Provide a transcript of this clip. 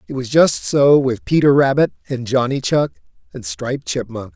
It was just so with Peter Rabbit and Johnny Chuck and Striped Chipmunk.